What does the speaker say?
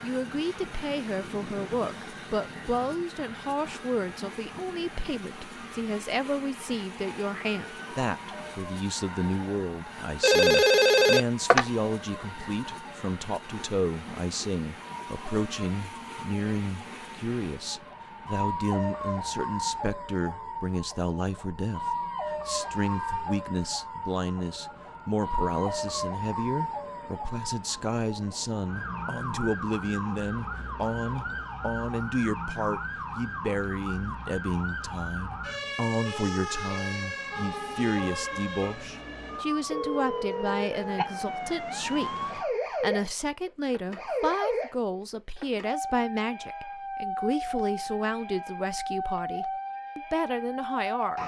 You agreed to pay her for her work, but blows and harsh words are the only payment she has ever received at your hand. That, for the use of the new world, I sing. Man's physiology complete, from top to toe, I sing. Approaching, nearing, curious. Thou dim, uncertain spectre, bringest thou life or death? Strength, weakness, blindness, more paralysis and heavier? Or placid skies and sun? On to oblivion then, on, and do your part, ye burying, ebbing tide. On for your time, ye furious debauch. She was interrupted by an exultant shriek, and a second later, 5 ghouls appeared as by magic, and gleefully surrounded the rescue party. Better than high art.